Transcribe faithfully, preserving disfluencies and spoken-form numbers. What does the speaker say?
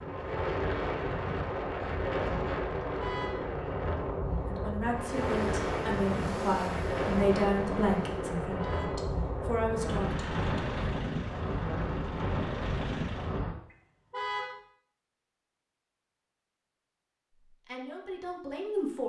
And when Ratsy went, I made the fire and lay down the blankets in front of it, for I was dog-tired. And nobody don't blame them for